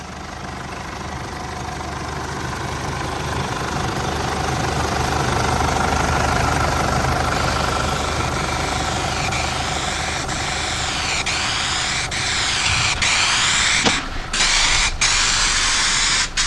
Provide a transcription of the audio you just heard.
(no speech)